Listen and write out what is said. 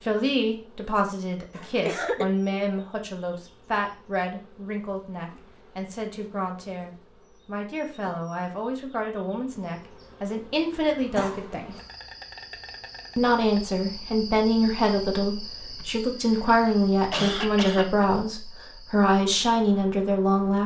Jolie deposited a kiss on Mame Hucheloup's fat, red, wrinkled neck and said to Grantaire, "My dear fellow, I have always regarded a woman's neck as an infinitely delicate thing." She did not answer, and bending her head a little, she looked inquiringly at him from under her brows, her eyes shining under their long lashes.